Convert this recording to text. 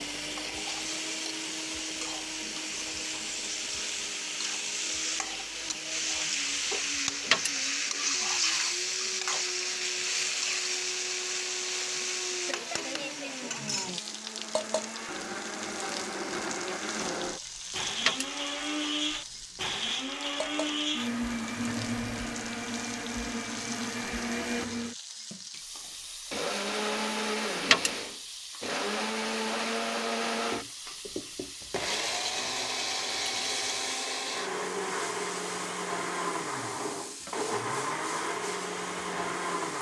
(no speech)